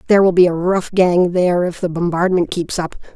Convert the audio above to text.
There will be a rough gang there if the bombardment keeps up.